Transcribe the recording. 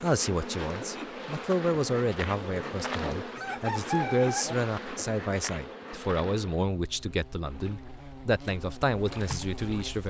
I'll see what she wants. But Clover was already halfway across the hall, and the two girls ran up side by side. 4 hours more in which to get to London. That length of time wasn't necessary to reach the